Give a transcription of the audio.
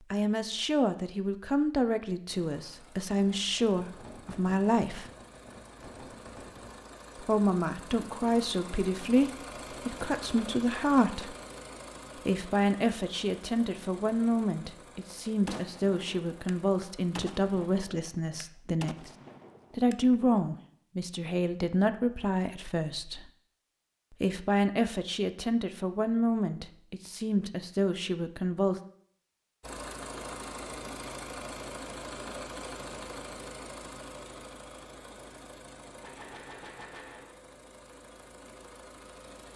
I am as sure that he will come directly to us as I am sure of my life. Oh, Mama, don't cry so pitifully. It cuts me to the heart. If by an effort she attended for one moment, it seemed as though she were convulsed into double restlessness the next. Did I do wrong? Mr. Hale did not reply at first. If by an effort she attended for one moment, it seemed as though she were convulsed.